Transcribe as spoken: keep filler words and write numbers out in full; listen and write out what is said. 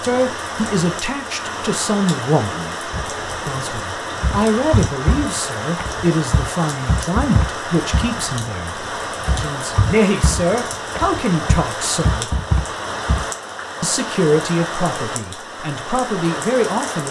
He is attached to some woman. Boswell. I rather believe, sir, it is the fine climate which keeps him there. Johnson. Nay, sir, how can you talk so? Security of property, and property very often